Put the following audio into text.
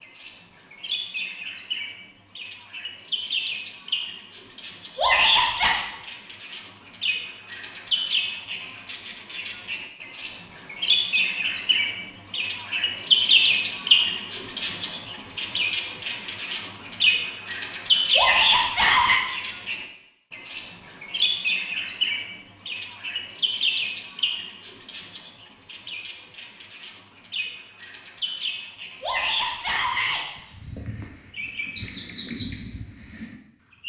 (no speech)